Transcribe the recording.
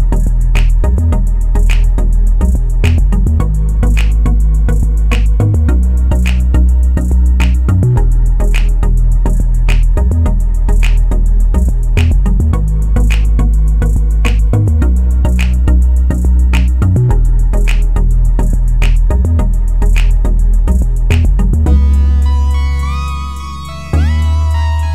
(no speech)